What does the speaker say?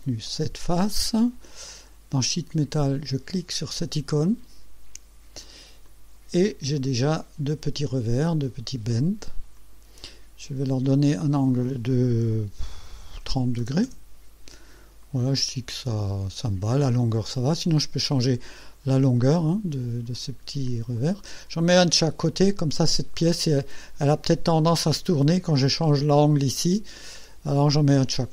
cette face. Dans Sheet Metal, je clique sur cette icône et j'ai déjà deux petits revers, deux petits bends. Je vais leur donner un angle de 30 degrés. Voilà, je sais que ça me va, la longueur ça va, sinon je peux changer la longueur de ces petits revers. J'en mets un de chaque côté, comme ça cette pièce elle a peut-être tendance à se tourner quand je change l'angle ici. Alors j'en mets un de chaque